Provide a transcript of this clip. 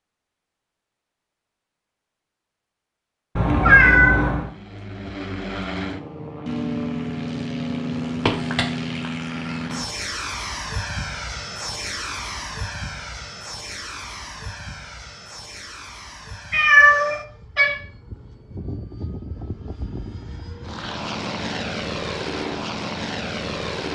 (no speech)